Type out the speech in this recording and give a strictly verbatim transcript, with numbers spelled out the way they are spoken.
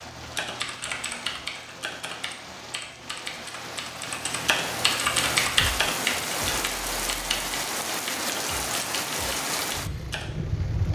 (no speech)